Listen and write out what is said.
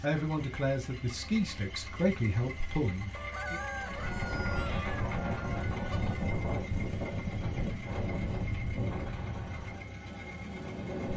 Everyone declares that the ski sticks greatly help pulling.